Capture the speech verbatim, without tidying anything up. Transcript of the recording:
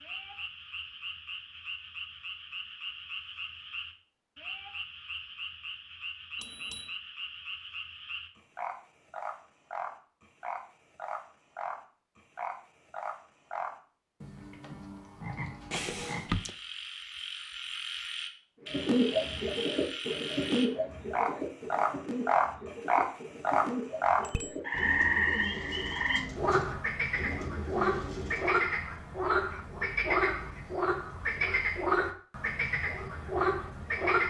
What?